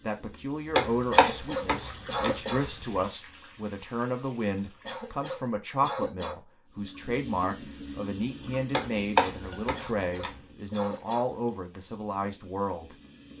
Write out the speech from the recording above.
That peculiar odor of sweetness which drifts to us with a turn of the wind comes from a chocolate mill whose trademark of a neat handed maid with her little tray is known all over the civilized world.